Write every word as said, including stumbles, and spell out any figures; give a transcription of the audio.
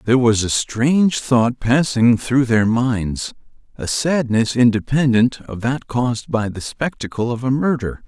There was a strange thought passing through their minds, a sadness independent of that caused by the spectacle of a murder.